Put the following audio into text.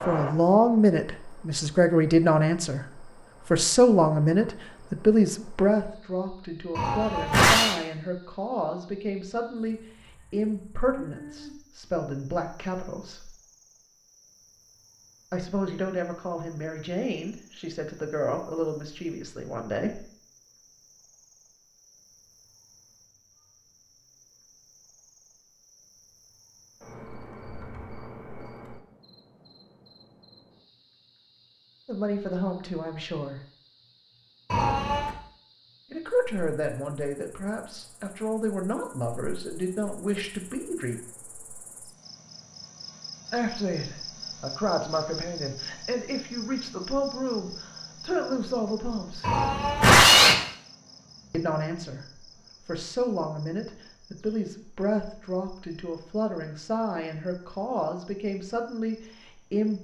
For a long minute, Mrs. Gregory did not answer. For so long a minute that Billy's breath dropped into a fluttering sigh, and her cause became suddenly impertinence, spelled in black capitals. "I suppose you don't ever call him Mary Jane," she said to the girl, a little mischievously one day. The money for the home, too, I'm sure. It occurred to her then one day that perhaps, after all, they were not lovers and did not wish to be dreaming. "Actually, I cried to my companion, and if you reach the pump room, turn loose all the pumps." Did not answer. For so long a minute that Billy's breath dropped into a fluttering sigh, and her cause became suddenly